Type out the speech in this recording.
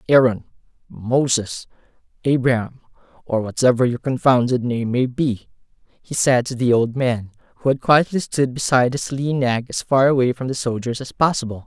Aaron, Moses, Abraham, or whatever your confounded name may be," he said to the old man, who had quietly stood beside his lean nag as far away from the soldiers as possible.